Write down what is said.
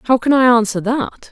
How can I answer that?